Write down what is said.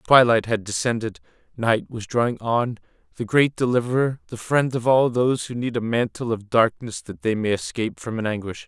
Twilight had descended. Night was drawing on. The great deliverer, the friend of all those who need a mantle of darkness that they may escape from an anguish.